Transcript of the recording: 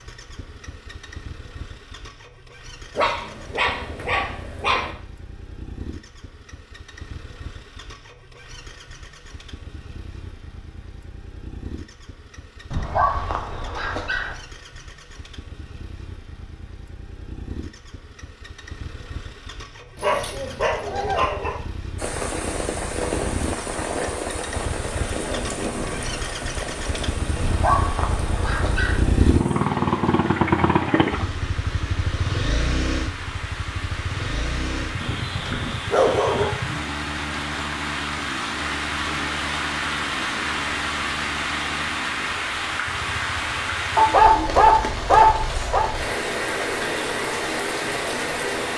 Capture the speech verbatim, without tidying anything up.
(no speech)